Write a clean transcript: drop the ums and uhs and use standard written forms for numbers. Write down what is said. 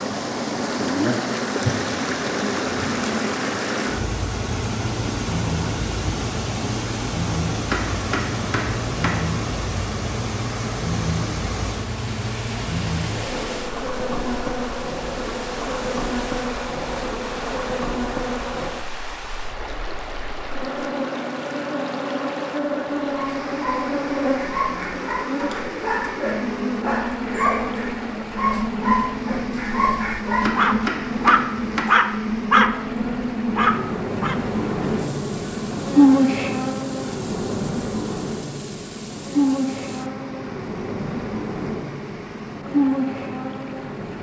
(no speech)